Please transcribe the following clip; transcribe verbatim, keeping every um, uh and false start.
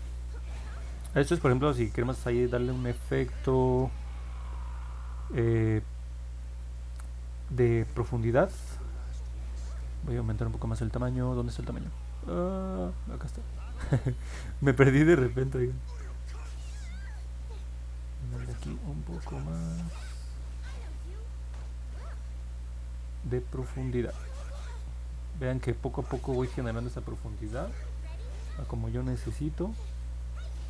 Esto es, por ejemplo, si queremos ahí darle un efecto eh, de profundidad. Voy a aumentar un poco más el tamaño. ¿Dónde está el tamaño? Uh, acá está. Me perdí de repente, oigan. Aquí un poco más de profundidad. Vean que poco a poco voy generando esa profundidad como yo necesito.